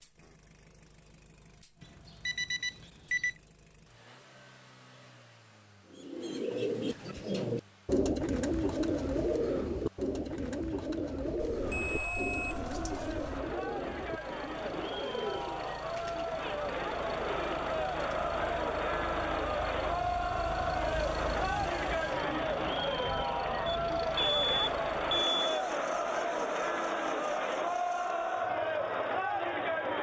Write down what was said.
(no speech)